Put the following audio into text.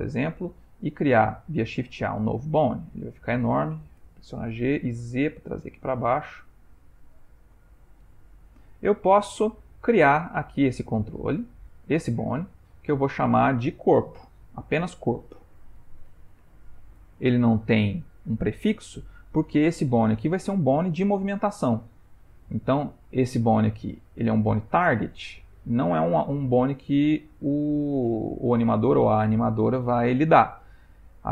por exemplo, e criar via Shift A um novo bone. Ele vai ficar enorme. Pressionar G e Z para trazer aqui para baixo. Eu posso criar aqui esse controle, esse bone, que eu vou chamar de corpo, apenas corpo. Ele não tem um prefixo, porque esse bone aqui vai ser um bone de movimentação. Então, esse bone aqui, ele é um bone target, não é um bone que o animador ou a animadora vai lidar.